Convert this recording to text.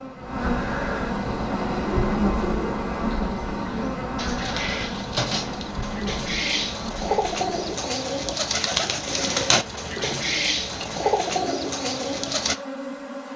(no speech)